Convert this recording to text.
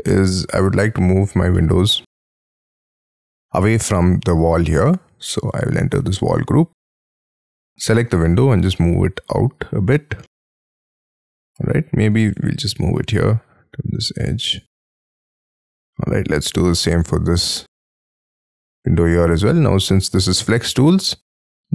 is I would like to move my windows away from the wall here. So I will enter this wall group, select the window and just move it out a bit. Alright, maybe we'll just move it here to this edge. Alright, let's do the same for this window here as well. Now since this is Flex Tools,